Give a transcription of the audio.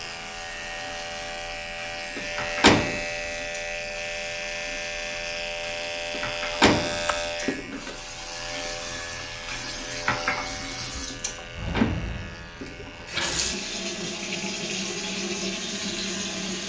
(no speech)